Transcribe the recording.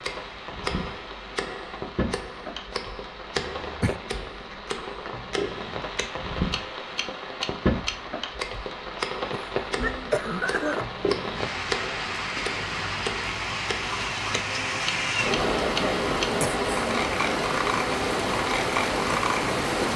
(no speech)